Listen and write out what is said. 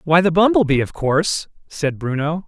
"Why, the bumblebee, of course," said Bruno.